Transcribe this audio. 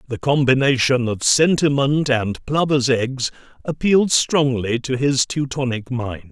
The combination of sentiment and plover's eggs appealed strongly to his Teutonic mind.